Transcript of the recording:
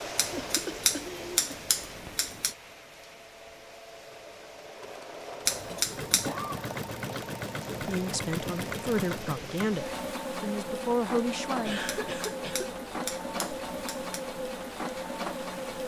Being spent on further propaganda. And was before a holy shrine.